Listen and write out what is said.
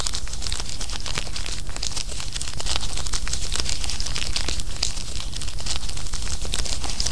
(no speech)